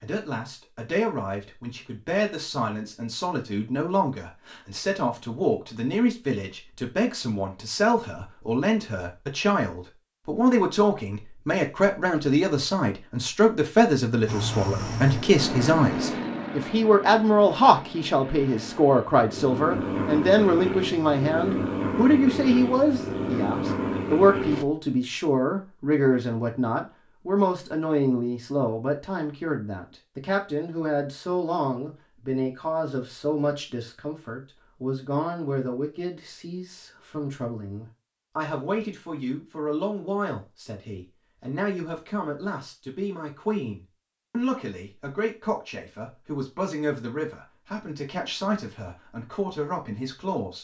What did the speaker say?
And at last a day arrived when she could bear the silence and solitude no longer, and set off to walk to the nearest village to beg some one to sell her or lend her a child. But while they were talking, Maia crept round to the other side and stroked the feathers of the little swallow and kissed his eyes. "If he were Admiral Hawk, he shall pay his score," cried Silver, and then, relinquishing my hand, "Who did you say he was?" he asked. The work-people, to be sure, riggers and what not, were most annoyingly slow, but time cured that. The captain, who had so long been a cause of so much discomfort, was gone where the wicked cease from troubling. "I have waited for you for a long while," said he, "and now you have come at last to be my queen." Unluckily, a great cockchafer, who was buzzing over the river, happened to catch sight of her, and caught her up in his claws.